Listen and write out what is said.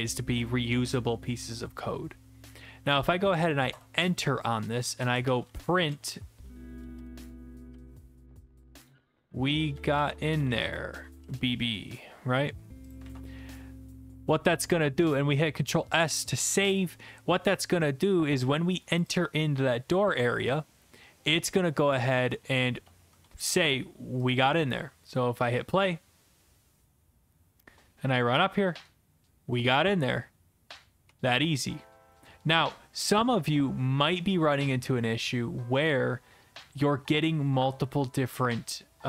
is to be reusable pieces of code. Now, if I go ahead and I enter on this and I go print, we got in there BB, right? What that's going to do, and we hit Control S to save, what that's going to do is when we enter into that door area, it's going to go ahead and say we got in there. So if I hit play and I run up here, we got in there. That easy. Now, some of you might be running into an issue where you're getting multiple different